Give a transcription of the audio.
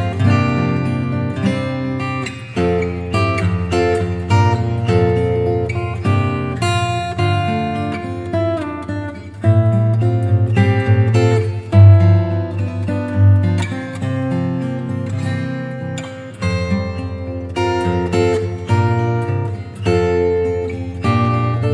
(no speech)